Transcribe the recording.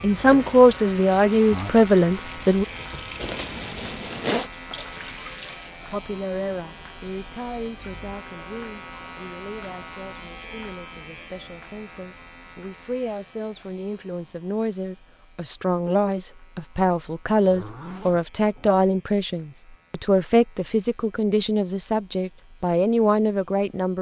In some courses the idea is prevalent that popular era, we retire into a darkened room, we relieve ourselves from the stimulus of the special sensing, we free ourselves from the influence of noises, of strong light, of powerful colors, or of tactile impressions, to affect the physical condition of the subject by any one of a great number